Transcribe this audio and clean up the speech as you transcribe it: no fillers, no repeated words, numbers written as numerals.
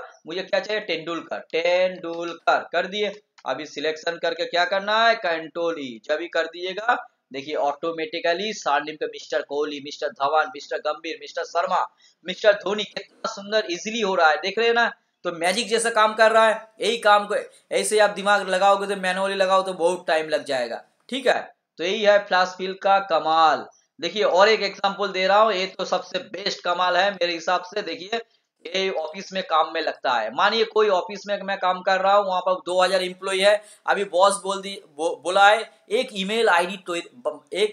मुझे क्या चाहिए, तेंदुलकर कर दिए। अभी सिलेक्शन करके क्या करना है, कंट्रोल ई, जब भी कर दीजिएगा देखिए ऑटोमेटिकली सारनेम पे mister Kohli, mister Dhawan, mister गंभीर, मिस्टर शर्मा, मिस्टर धोनी कितना सुंदर इजीली हो रहा है, देख रहे हैं ना। तो मैजिक जैसा काम कर रहा है। यही काम को ऐसे आप दिमाग लगाओगे तो मैनुअली लगाओ तो बहुत टाइम लग जाएगा, ठीक है। तो यही है फ्लैश फिल का कमाल। देखिए और एक एग्जांपल दे रहा हूँ, ये तो सबसे बेस्ट कमाल है मेरे हिसाब से। देखिए ये ऑफिस में काम में लगता है। मानिए कोई ऑफिस में मैं काम कर रहा हूँ, वहां पर 2000 एम्प्लॉय है। अभी बॉस बोला है एक ईमेल आईडी